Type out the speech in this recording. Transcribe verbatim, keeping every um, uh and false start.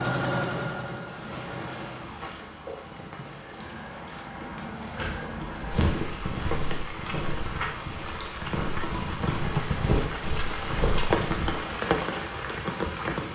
(no speech)